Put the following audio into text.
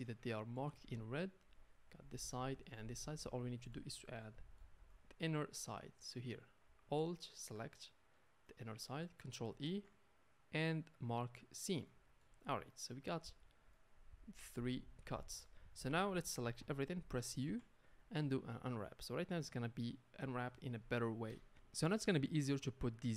see that they are marked in red. Got this side and this side. So all we need to do is to add the inner side. So here, Alt select the inner side, Control E, and mark seam. Alright, so we got 3 cuts. So now let's select everything, press U, and do an unwrap. So right now it's gonna be unwrapped in a better way. So now it's gonna be easier to put these